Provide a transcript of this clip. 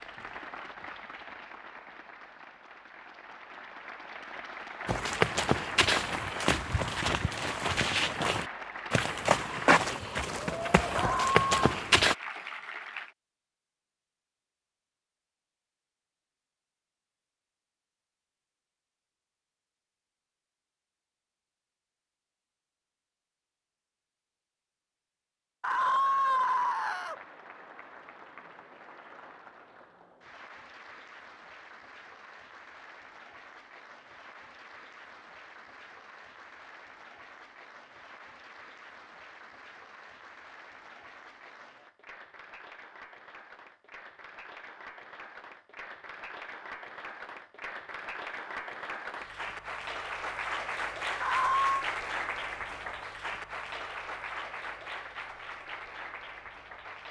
(no speech)